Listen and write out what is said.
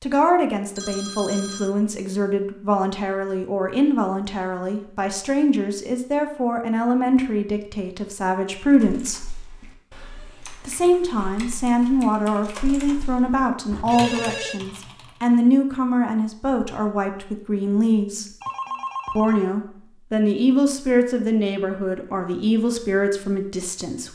To guard against the baneful influence exerted voluntarily or involuntarily by strangers is therefore an elementary dictate of savage prudence. At the same time, sand and water are freely thrown about in all directions, and the newcomer and his boat are wiped with green leaves. Borneo. Then the evil spirits of the neighborhood are the evil spirits from a distance,